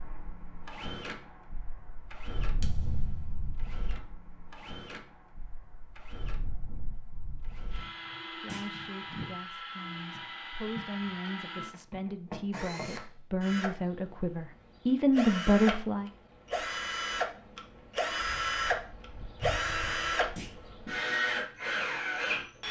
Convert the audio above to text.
Fly-shaped gas clouds, posed on the ends of the suspended T-bracket, burned without a quiver. Even the butterfly...